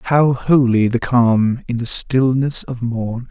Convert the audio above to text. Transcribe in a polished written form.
How holy the calm in the stillness of morn!